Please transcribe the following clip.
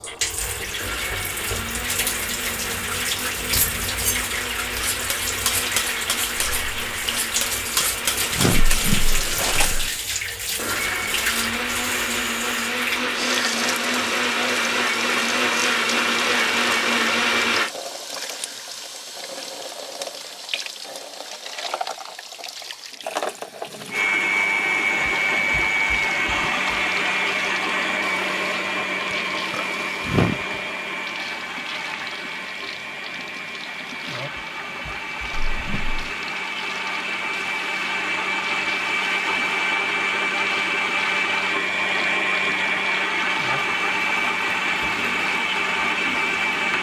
(no speech)